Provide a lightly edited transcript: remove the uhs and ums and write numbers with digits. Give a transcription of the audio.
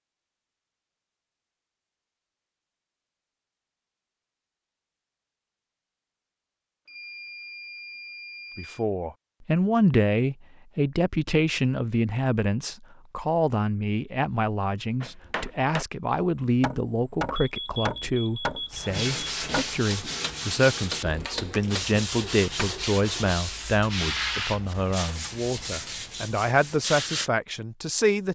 before. And one day, a deputation of the inhabitants called on me at my lodgings to ask if I would lead the local cricket club to, say, victory. The circumstance had been the gentle dip of Troy's mouth downwards upon her own water, and I had the satisfaction to see that